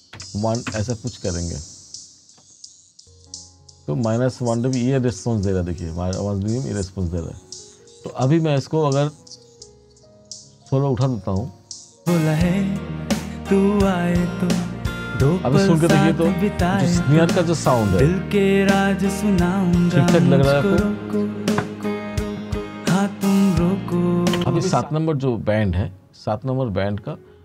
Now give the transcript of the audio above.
1 ऐसा कुछ करेंगे तो -1 भी ये रिस्पॉन्स दे रहा है। देखिए आवाज़ भी ये रिस्पॉन्स दे रहा है। तो अभी मैं इसको अगर थोड़ा उठा देता हूँ, तू आए तो अभी सुन के देखिए तो स्नेयर का जो साउंड है ठीक ठाक लग रहा है आपको। अभी 7 नंबर जो बैंड है, 7 नंबर बैंड का